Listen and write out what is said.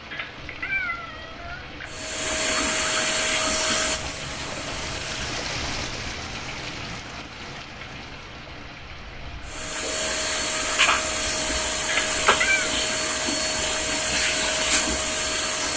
(no speech)